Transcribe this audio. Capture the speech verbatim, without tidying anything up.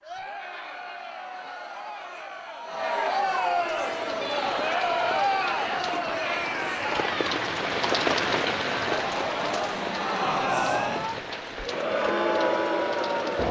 (no speech)